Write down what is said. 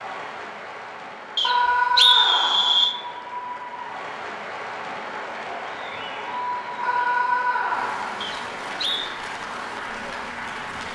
(no speech)